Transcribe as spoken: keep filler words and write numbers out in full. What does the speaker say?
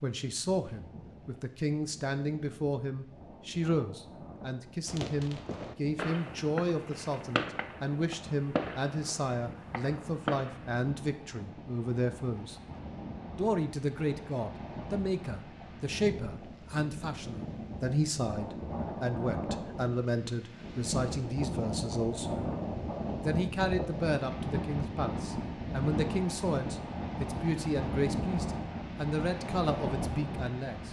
When she saw him, with the king standing before him, she rose, and kissing him, gave him joy of the sultanate, and wished him and his sire length of life and victory over their foes. Glory to the great God, the Maker, the Shaper, and Fashioner. Then he sighed, and wept, and lamented, reciting these verses also. Then he carried the bird up to the king's palace, and when the king saw it, its beauty and grace pleased him, and the red colour of its beak and legs,